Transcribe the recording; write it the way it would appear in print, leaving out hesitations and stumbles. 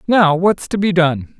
Now, what's to be done?